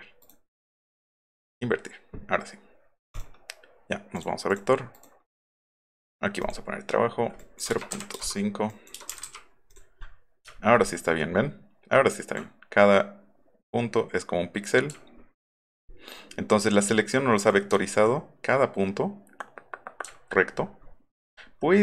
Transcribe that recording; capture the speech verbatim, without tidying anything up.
Invertir. Ahora sí. Ya, nos vamos a vector. Aquí vamos a poner el trabajo. cero punto cinco. Ahora sí está bien, ¿ven? Ahora sí está bien. Cada punto es como un píxel. Entonces la selección nos los ha vectorizado. Cada punto recto. Puede